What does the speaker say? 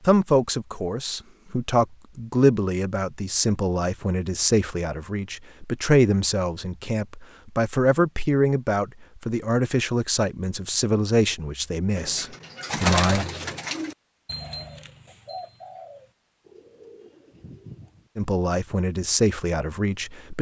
Some folks, of course, who talk glibly about the simple life when it is safely out of reach, betray themselves in camp by forever peering about for the artificial excitements of civilization which they miss. Simple life when it is safely out of reach,